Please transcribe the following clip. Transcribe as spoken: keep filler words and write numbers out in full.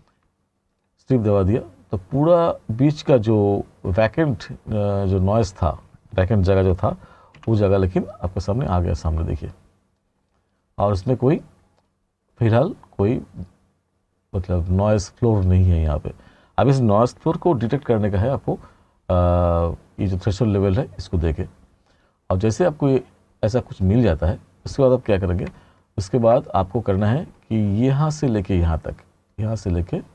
Strip दबा दिया तो पूरा बीच का जो वैकेंट जो नॉइज़ था, वैकेंट जगह जो था वो जगह लेकिन आपके सामने आ गया, सामने देखिए। और इसमें कोई फिलहाल कोई मतलब नॉइज़ फ्लोर नहीं है यहाँ पे। अब इस नॉइज़ फ्लोर को डिटेक्ट करने का है आपको आ, ये जो थ्रेशोल्ड लेवल है इसको देके। और जैसे आपको ये ऐसा कुछ मिल जाता है उसके बाद आप क्या करेंगे, उसके बाद आपको करना है कि यहाँ से लेके यहाँ तक, यहाँ से लेके